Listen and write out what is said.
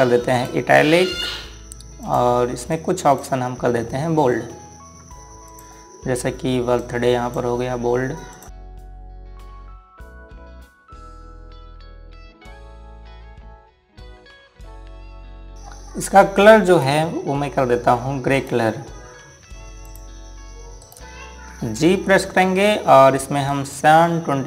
कर देते हैं इटैलिक, और इसमें कुछ ऑप्शन हम कर देते हैं बोल्ड, जैसे कि बर्थडे यहाँ पर हो गया बोल्ड। इसका कलर जो है वो मैं कर देता हूँ ग्रे कलर। जी प्रेस करेंगे और इसमें हम 720